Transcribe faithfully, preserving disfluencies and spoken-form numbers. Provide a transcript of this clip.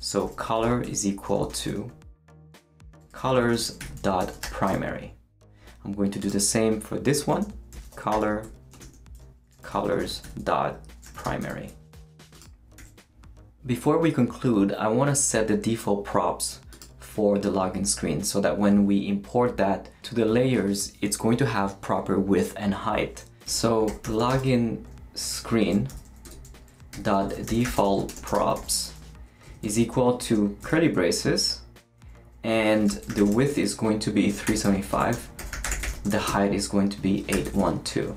So color is equal to colors dot primary. I'm going to do the same for this one. Color colors dot primary. Before we conclude, I want to set the default props for the login screen so that when we import that to the layers, it's going to have proper width and height. So login screen dot default props is equal to curly braces, and the width is going to be three seventy-five, the height is going to be eight twelve.